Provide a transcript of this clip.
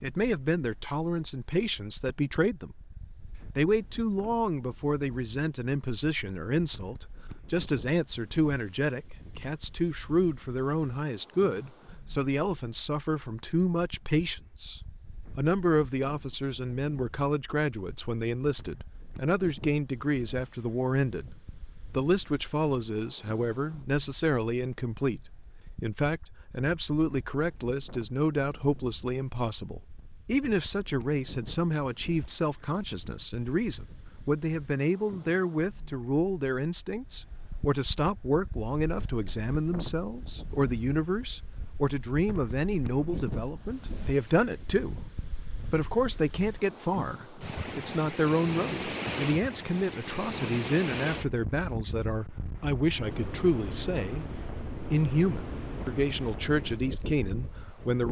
It may have been their tolerance and patience that betrayed them. They wait too long before they resent an imposition or insult. Just as ants are too energetic, cats too shrewd for their own highest good, so the elephants suffer from too much patience. A number of the officers and men were college graduates when they enlisted, and others gained degrees after the war ended. The list which follows is, however, necessarily incomplete. In fact, an absolutely correct list is no doubt hopelessly impossible. Even if such a race had somehow achieved self-consciousness and reason, would they have been able therewith to rule their instincts, or to stop work long enough to examine themselves, or the universe, or to dream of any noble development? They have done it, too. But of course they can't get far. It's not their own road. And the ants commit atrocities in and after their battles that are, I wish I could truly say, inhuman. The Congregational Church at East Canaan, when the